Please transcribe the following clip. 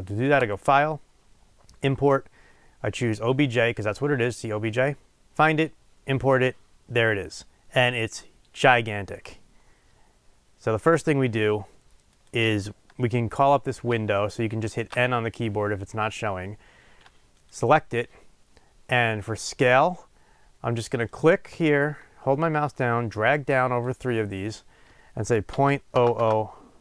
To do that, I go File, Import. I choose OBJ because that's what it is. See OBJ? Find it, import it. There it is. And it's gigantic. So the first thing we do is we can call up this window. So you can just hit N on the keyboard if it's not showing. Select it. And for scale, I'm just going to click here, hold my mouse down, drag down over 3 of these, and say 0.00